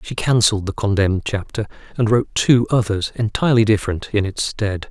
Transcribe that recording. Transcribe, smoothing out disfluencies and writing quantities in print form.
She cancelled the condemned chapter and wrote 2 others entirely different in its stead.